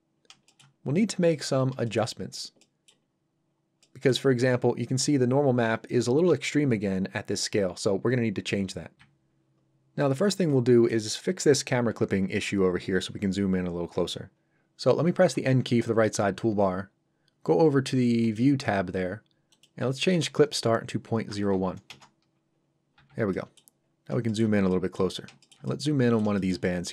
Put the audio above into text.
we'll need to make some adjustments. Because, for example, you can see the normal map is a little extreme again at this scale, so we're going to need to change that. Now, the first thing we'll do is fix this camera clipping issue over here so we can zoom in a little closer. So let me press the N key for the right side toolbar, go over to the View tab there, and let's change Clip Start to 0.01. There we go. Now we can zoom in a little bit closer. And let's zoom in on one of these bands